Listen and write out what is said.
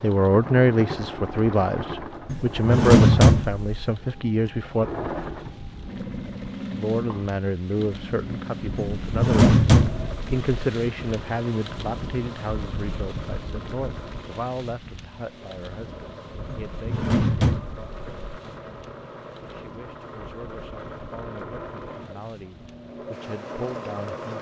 They were ordinary leases for 3 lives, which a member of the South family some 50 years before Lord of the Manor in lieu of certain copyholds and other rights, in consideration of having the dilapidated houses rebuilt by Sir North, while left with the hut by her husband. He had begged her she wished to preserve herself following a malady which had pulled down